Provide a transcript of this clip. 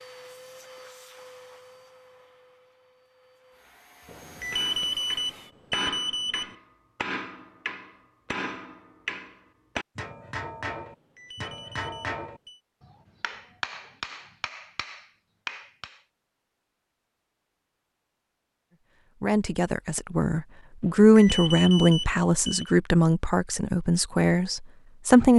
ran together, as it were, grew into rambling palaces grouped among parks and open squares, something